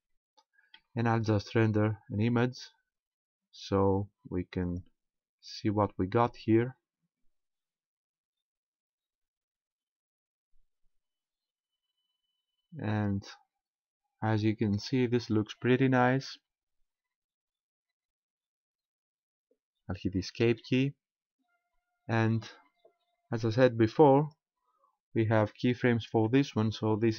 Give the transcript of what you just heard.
and I'll just render an image so we can see what we got here. And as you can see, this looks pretty nice. I'll hit the escape key, and as I said before, we have keyframes for this one, so this